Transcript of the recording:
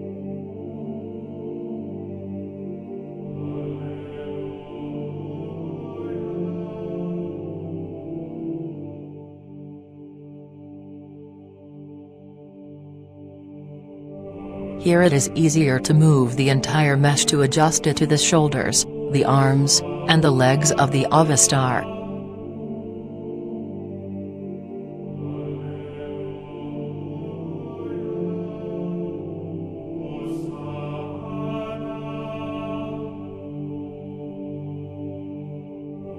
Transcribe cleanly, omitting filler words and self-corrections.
Here it is easier to move the entire mesh to adjust it to the shoulders, the arms, and the legs of the Avastar.